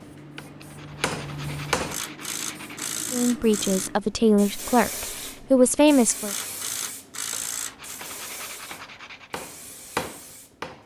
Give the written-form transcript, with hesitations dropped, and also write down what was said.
Breaches of a tailor's clerk, who was famous for